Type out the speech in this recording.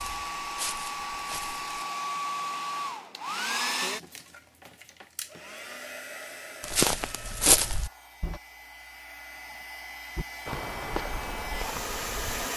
(no speech)